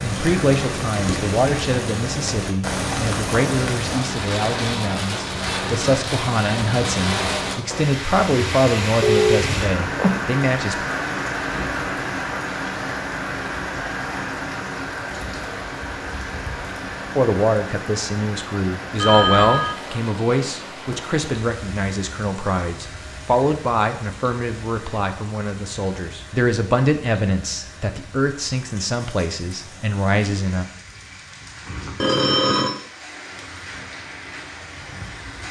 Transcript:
Pre-glacial times, the watershed of the Mississippi and of the great rivers east of the Allegheny Mountains, the Susquehanna and Hudson, extended probably farther north than it does today. They match as before the water cut this sinuous groove. "Is all well?" came a voice, which Crispin recognized as Colonel Pride's, followed by an affirmative reply from one of the soldiers. There is abundant evidence that the earth sinks in some places and rises in